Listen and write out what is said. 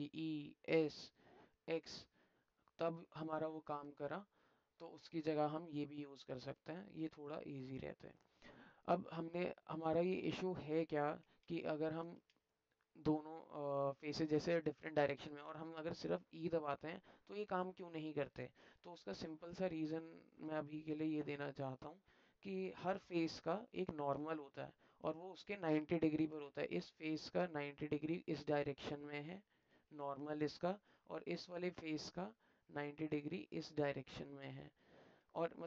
ES X, तब हमारा वो काम करा, तो उसकी जगह हम ये भी यूज़ कर सकते हैं, ये थोड़ा इजी रहता है। अब हमारा ये इशू है क्या कि अगर हम दोनों फेसेस जैसे डिफरेंट डायरेक्शन में और हम अगर सिर्फ E दबाते हैं तो ये काम क्यों नहीं करते। तो उसका सिंपल सा रीज़न मैं अभी के लिए ये देना चाहता हूँ कि हर फेस का एक नॉर्मल होता है और वो उसके 90 डिग्री पर होता है। इस फेस का 90 डिग्री इस डायरेक्शन में है नॉर्मल इसका, और इस वाले फेस का 90 डिग्री इस डायरेक्शन में है। और